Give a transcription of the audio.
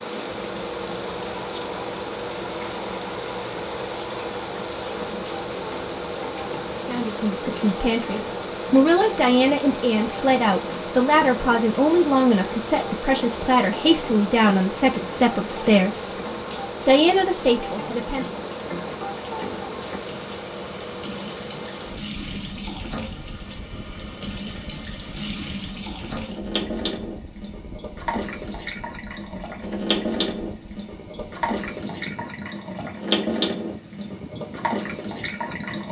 Sounded from the kitchen pantry. Marilla, Diana, and Anne fled out, the latter pausing only long enough to set the precious platter hastily down on the second step of the stairs. Diana the faithful had a pencil.